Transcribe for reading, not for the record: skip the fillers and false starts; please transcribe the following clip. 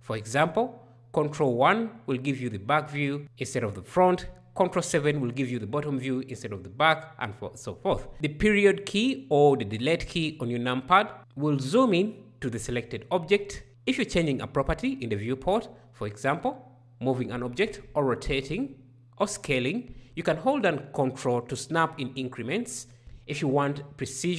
For example, Ctrl 1 will give you the back view instead of the front, Ctrl 7 will give you the bottom view instead of the back, and so forth. The period key or the delete key on your numpad will zoom in to the selected object. If you're changing a property in the viewport, for example, moving an object or rotating or scaling, you can hold down Ctrl to snap in increments. If you want precision